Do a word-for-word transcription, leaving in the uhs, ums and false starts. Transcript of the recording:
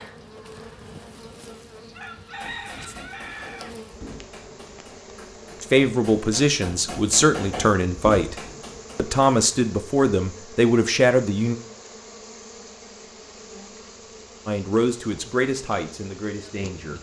Favorable positions would certainly turn in fight. But Thomas stood before them, they would have shattered the Union. Mind rose to its greatest heights in the greatest danger.